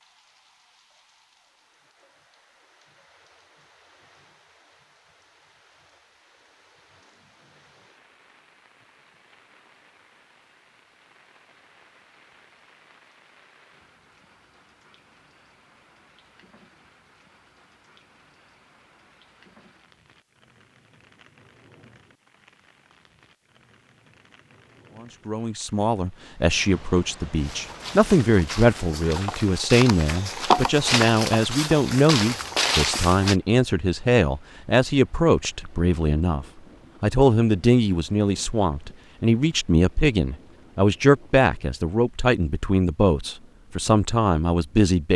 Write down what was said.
Growing smaller as she approached the beach. Nothing very dreadful, really, to a sane man, but just now, as we don't know you, this time, and answered his hail as he approached, bravely enough. I told him the dinghy was nearly swamped, and he reached me a piggin. I was jerked back as the rope tightened between the boats. For some time, I was busy